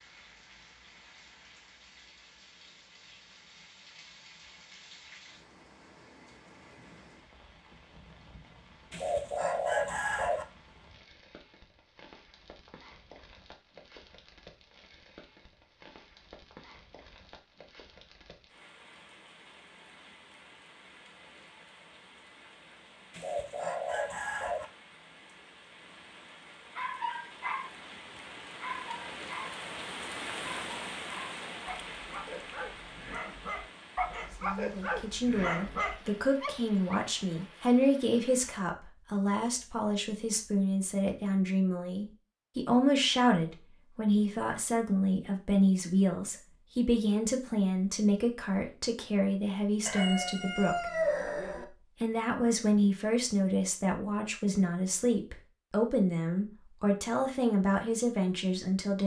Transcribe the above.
The kitchen door. The cook came and watched me. Henry gave his cup a last polish with his spoon and set it down dreamily. He almost shouted when he thought suddenly of Benny's wheels. He began to plan to make a cart to carry the heavy stones to the brook. And that was when he first noticed that Watch was not asleep. Open them, or tell a thing about his adventures until